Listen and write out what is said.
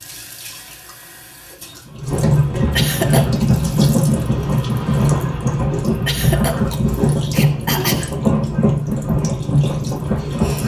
(no speech)